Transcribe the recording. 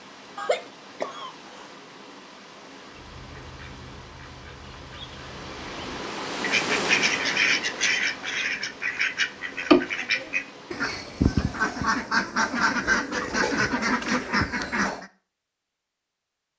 (no speech)